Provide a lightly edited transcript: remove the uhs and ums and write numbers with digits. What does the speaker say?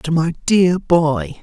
to my dear boy.